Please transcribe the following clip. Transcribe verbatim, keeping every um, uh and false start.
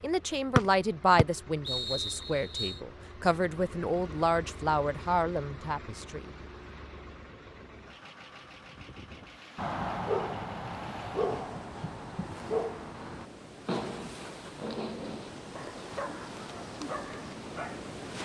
In the chamber lighted by this window was a square table, covered with an old large flowered Harlem tapestry.